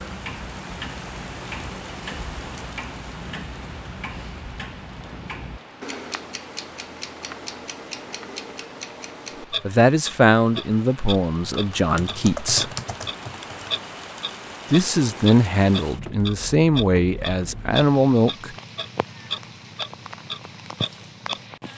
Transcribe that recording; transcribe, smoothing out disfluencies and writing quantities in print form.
that is found in the poems of John Keats. This is then handled in the same way as animal milk